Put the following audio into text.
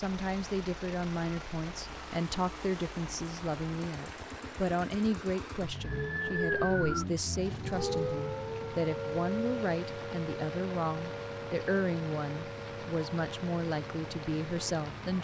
Sometimes they differed on minor points, and talked their differences lovingly out. But on any great question she had always this safe trust in him, that if one were right and the other wrong, the erring one was much more likely to be herself than